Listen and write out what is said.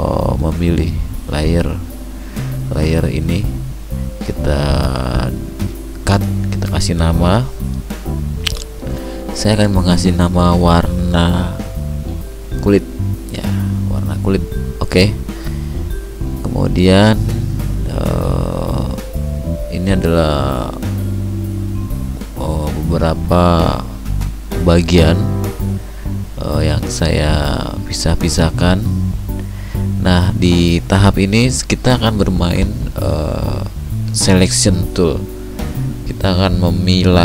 memilih layer ini, kita cut, kita kasih nama. Saya akan mengasih nama warna kulit ya, warna kulit. Oke. Kemudian ini adalah beberapa bagian yang saya pisah-pisahkan. Nah, di tahap ini kita akan bermain selection tool. Kita akan memilah